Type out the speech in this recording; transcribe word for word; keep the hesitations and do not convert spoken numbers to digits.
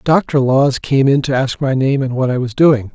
Doctor Laws came in to ask my name and what I was doing.